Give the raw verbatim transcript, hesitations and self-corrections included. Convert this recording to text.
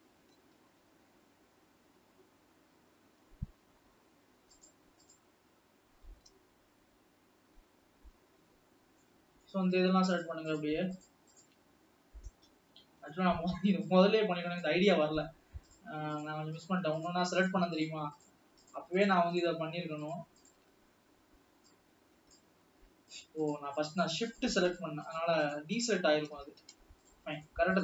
So இந்த இதெல்லாம் select பண்ணுங்க அப்படியே. ஆக்சுவலாக நான் இது முதல்ல பண்ணிக்கணும், இந்த ஐடியா வரல, நான் கொஞ்சம் மிஸ் பண்ணிட்டேன். இன்னும் நான் செலக்ட் பண்ண தெரியுமா, அப்பவே நான் வந்து இதை பண்ணியிருக்கணும். ஓ நான் ஃபர்ஸ்ட் நான் ஷிஃப்ட் செலக்ட் பண்ணேன், அதனால டீசெலக்ட் ஆயிருக்கும். அது ஃபைன், கரெக்டாக